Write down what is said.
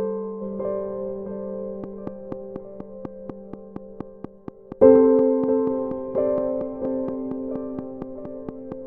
(no speech)